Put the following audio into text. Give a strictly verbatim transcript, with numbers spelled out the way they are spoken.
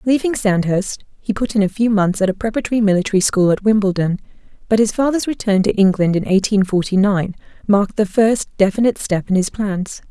Leaving Sandhurst, he put in a few months at a preparatory military school at Wimbledon, but his father's return to England in eighteen forty-nine marked the first definite step in his plans.